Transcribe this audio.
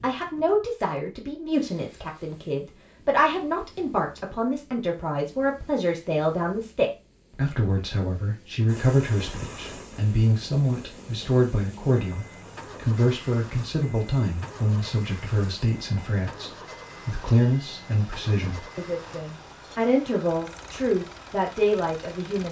I have no desire to be mutinous, Captain Kidd, but I have not embarked upon this enterprise for a pleasure sail down the Styx." Afterwards, however, she recovered her speech, and being somewhat restored by a cordial, conversed for a considerable time on the subject of her estates and France, with clearness and precision. At intervals, truth, that daylight of the human